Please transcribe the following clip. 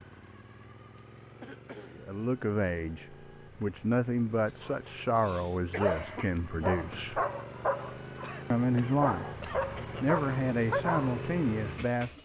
a look of age, which nothing but such sorrow as this can produce. In his life, never had a simultaneous bath